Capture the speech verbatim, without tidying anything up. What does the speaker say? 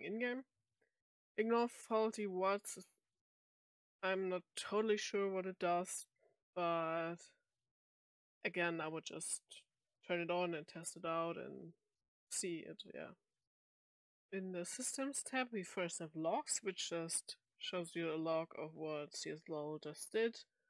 in-game. Ignore faulty words. I'm not totally sure what it does, but again, I would just turn it on and test it out and see it, yeah. In the Systems tab, we first have logs, which just shows you a log of what C S L O just did.